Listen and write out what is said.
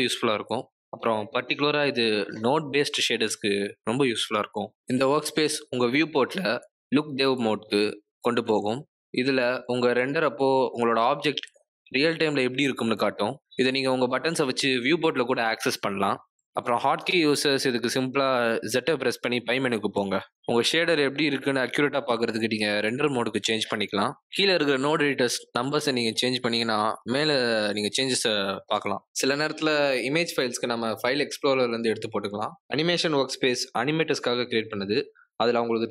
யூஸ்ஃபுல்லாக இருக்கும். அப்புறம் பர்டிகுலராக இது நோட் பேஸ்டு ஷேடர்ஸ்க்கு ரொம்ப யூஸ்ஃபுல்லாக இருக்கும். இந்த ஒர்க் ஸ்பேஸ் உங்கள் வியூ போர்ட்டில் லுக் தேவ் மோட்க்கு கொண்டு போகும். இதில் உங்கள் ரெண்டர் அப்போ உங்களோட ஆப்ஜெக்ட் ரியல் டைமில் எப்படி இருக்கும்னு காட்டும். இதை நீங்கள் உங்கள் பட்டன்ஸை வச்சு வியூ போர்ட்டில் கூட ஆக்சஸ் பண்ணலாம். அப்புறம் ஹாட்கீ யூசர்ஸ் இதுக்கு சிம்பிளாக Z ப்ரெஸ் பண்ணி பை மெனுக்கு போங்க. உங்கள் ஷேடர் எப்படி இருக்குன்னு அக்யூரேட்டாக பார்க்குறதுக்கு நீங்கள் ரெண்டர் மோடுக்கு சேஞ்ச் பண்ணிக்கலாம். கீழே இருக்கிற நோட் எடிட்டர்ஸ் நம்பர்ஸை நீங்கள் சேஞ்ச் பண்ணிங்கன்னா மேலே நீங்கள் சேஞ்சஸை பார்க்கலாம். சில நேரத்தில் இமேஜ் ஃபைல்ஸ்க்கு நம்ம ஃபைல் எக்ஸ்ப்ளோரர்லேருந்து எடுத்து போட்டுக்கலாம். அனிமேஷன் ஒர்க் ஸ்பேஸ் அனிமேட்டர்ஸ்க்காக கிரியேட் பண்ணுது. அதில் அவங்களுக்கு